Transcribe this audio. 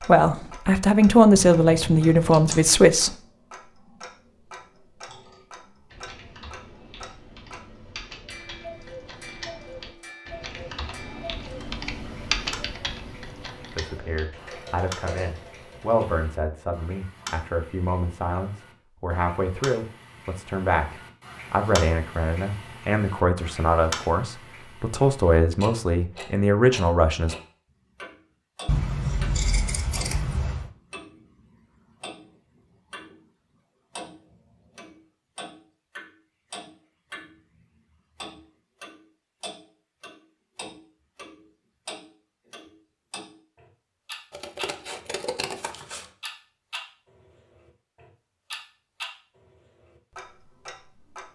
Well, after having torn the silver lace from the uniforms of his Swiss, disappeared. I'd have come in. Well, Vern said suddenly, after a few moments' silence, we're halfway through. Let's turn back. I've read Anna Karenina, and the Kreutzer Sonata, of course, but Tolstoy is mostly in the original Russian as